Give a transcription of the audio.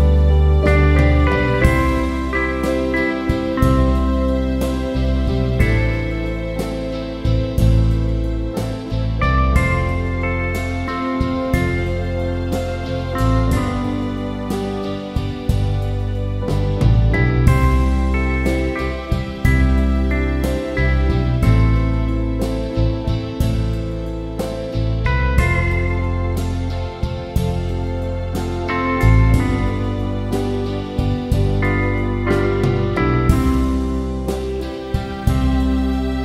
(no speech)